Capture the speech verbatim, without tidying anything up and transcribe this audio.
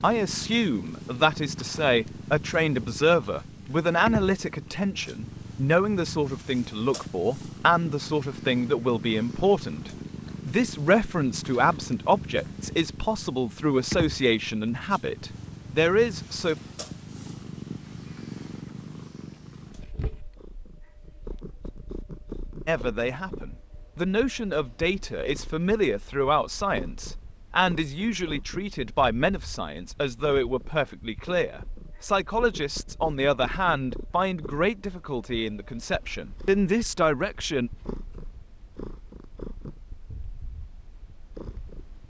I assume, that is to say, a trained observer, with an analytic attention, knowing the sort of thing to look for, and the sort of thing that will be important. This reference to absent objects is possible through association and habit. There is, so ever they happen. The notion of data is familiar throughout science, and is usually treated by men of science as though it were perfectly clear. Psychologists, on the other hand, find great difficulty in the conception. In this direction,